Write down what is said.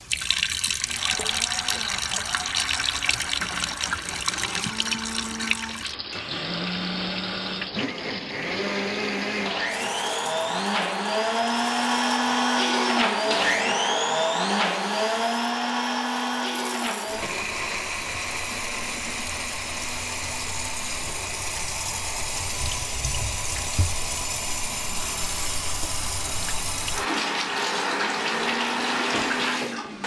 (no speech)